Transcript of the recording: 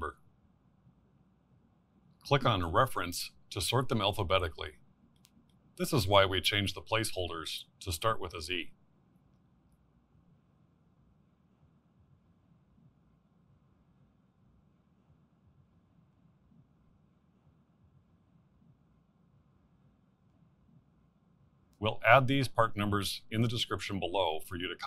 Click on Reference to sort them alphabetically. This is why we changed the placeholders to start with a Z. We'll add these part numbers in the description below for you to